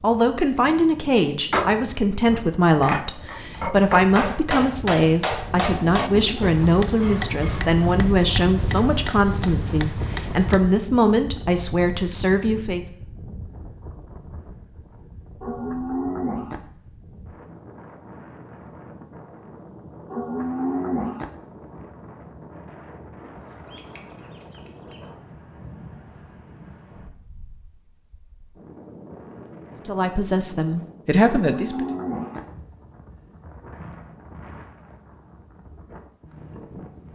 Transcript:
Although confined in a cage, I was content with my lot. But if I must become a slave, I could not wish for a nobler mistress than one who has shown so much constancy, and from this moment I swear to serve you faithfully. Till I possess them. It happened at this particular...